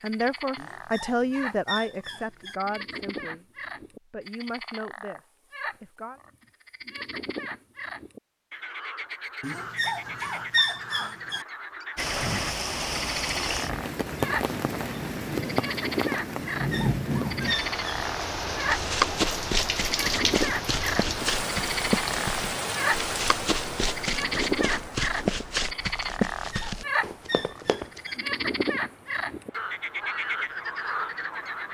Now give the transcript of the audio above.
And therefore I tell you that I accept God simply. But you must note this. If God...